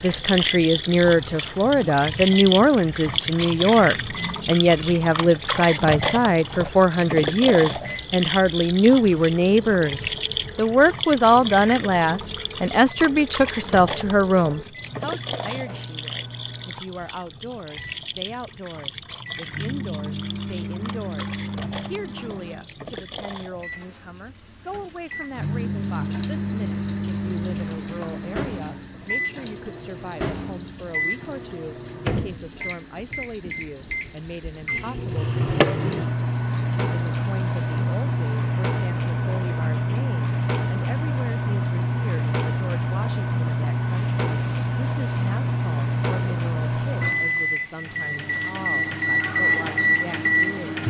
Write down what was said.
This country is nearer to Florida than New Orleans is to New York, and yet we have lived side by side for 400 years and hardly knew we were neighbors. The work was all done at last, and Esther betook herself to her room. How tired she was! If you are outdoors, stay outdoors. If indoors, stay indoors. Here, Julia, to the 10-year-old newcomer, go away from that raisin box this minute. If you live in a rural area, make sure you could survive at home for a week or two in case a storm isolated you and made it impossible for you to leave. In the coins of the old days were stamped with Bolivar's name, and everywhere he is revered as the George Washington of that country. This is asphalt, or mineral pit, as it is sometimes called. But what Jack did